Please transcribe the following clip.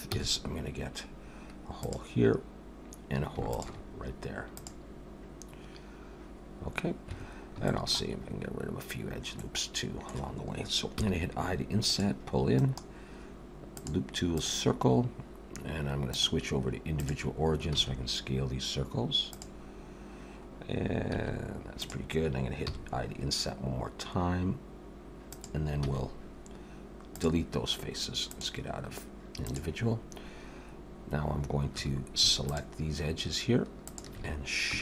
is I'm going to get a hole here and a hole right there. Okay, and I'll see if I can get rid of a few edge loops too along the way. So I'm going to hit I to inset, pull in, loop tool, circle, and I'm going to switch over to individual origins so I can scale these circles. And that's pretty good. I'm going to hit I to inset one more time, and then we'll delete those faces. Let's get out of individual. Now I'm going to select these edges here and